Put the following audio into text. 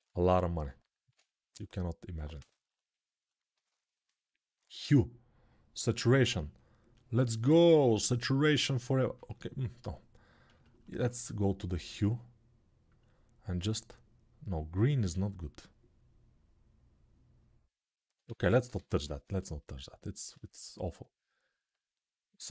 A lot of money. You cannot imagine. Hue. Saturation. Let's go. Saturation forever. Okay. No. Let's go to the hue. And just... No, green is not good. Okay, let's not touch that. Let's not touch that. It's awful.